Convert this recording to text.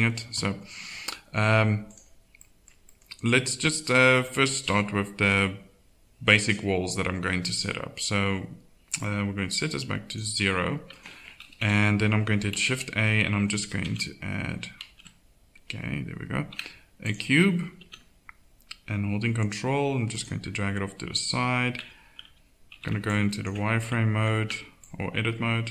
it. So let's just first start with the basic walls that I'm going to set up. So we're going to set this back to 0, and then I'm going to hit Shift A, and I'm just going to add, okay, there we go, a cube, and holding Control, I'm just going to drag it off to the side. I'm going to go into the wireframe mode or edit mode.